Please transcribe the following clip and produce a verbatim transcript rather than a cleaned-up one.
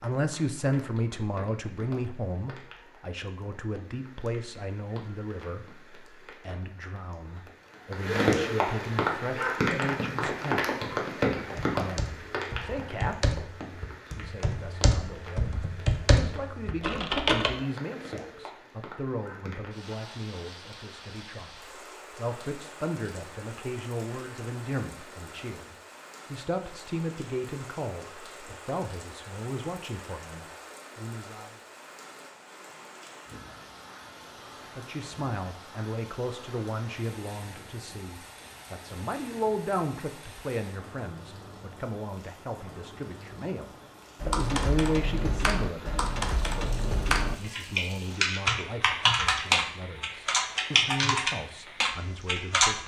Unless you send for me tomorrow to bring me home, I shall go to a deep place I know in the river and drown. Every night she had taken a fresh nature's cap. Say, Cap, you say Desperado boy, there's likely to be good pickings in these mail sacks. Up the road went the little black mules at their steady trot, while Fritz thundered at them occasional words of endearment and cheer. He stopped his team at the gate and called, but Frau Hildesmuller was watching for him, in his eyes. But she smiled and lay close to the one she had longed to see. That's a mighty low-down trick to play on your friends who had come along to help you distribute your mail. That was the only way she could settle it. Missus Maloney did not like it, so she left letters. This near his house on his way to the